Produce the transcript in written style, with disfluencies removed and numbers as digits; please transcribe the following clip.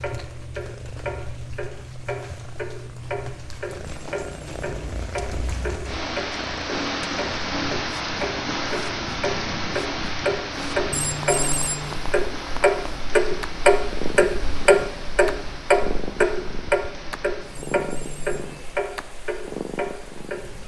(no speech)